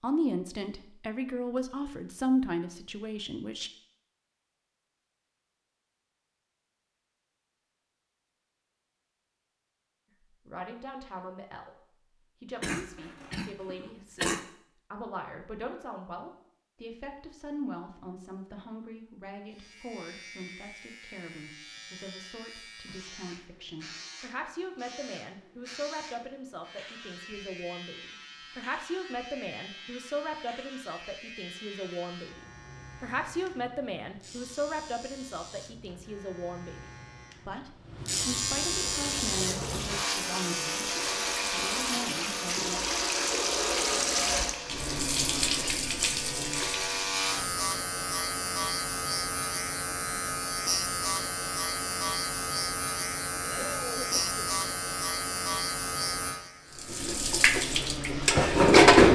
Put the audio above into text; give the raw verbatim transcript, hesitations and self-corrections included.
On the instant, every girl was offered some kind of situation which Riding downtown on the L. He jumped to his feet, gave a lady his suit. I'm a liar, but don't it sound well? The effect of sudden wealth on some of the hungry, ragged horde who infested Caribou was of a sort to discount fiction. Perhaps you have met the man who is so wrapped up in himself that he thinks he is a warm baby. Perhaps you have met the man who is so wrapped up in himself that he thinks he is a warm baby. Perhaps you have met the man who is so wrapped up in himself that he thinks he is a warm baby. But, in spite of his harsh manner and his honesty, the old man felt